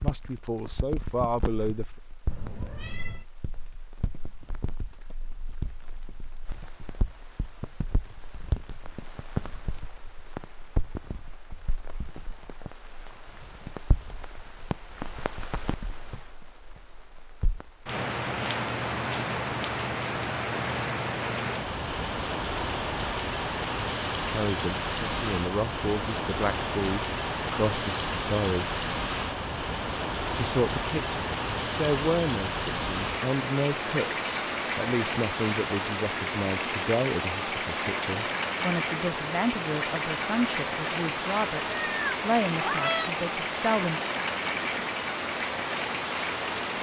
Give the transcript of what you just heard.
Must we fall so far below the... Crossing on the rough waters of the Black Sea across to Scutari. She sought the kitchens. There were no kitchens and no cooks. At least nothing that would be recognised today as a hospital kitchen. One of the disadvantages of her friendship with Ruth Roberts lay in the fact that they could seldom